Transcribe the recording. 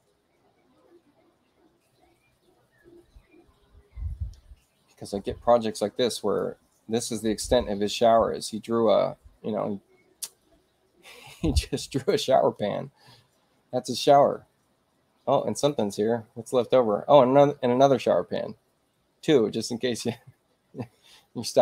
Because I get projects like this where this is the extent of his shower is. He drew a, you know, he just drew a shower pan. That's his shower. Oh, and something's here. What's left over? Oh, and another shower pan. 2, just in case you stop.